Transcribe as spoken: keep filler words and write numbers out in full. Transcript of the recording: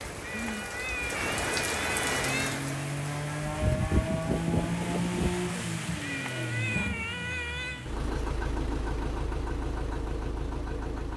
(no speech)